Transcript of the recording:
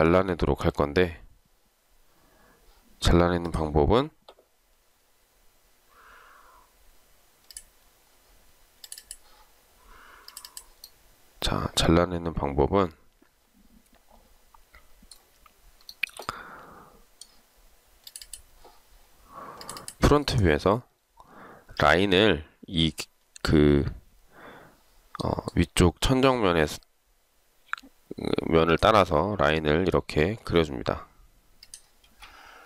잘라내도록 할 건데, 잘라내는 방법은 프론트 뷰에서 라인을 위쪽 천정면에 면을 따라서 라인을 이렇게 그려줍니다.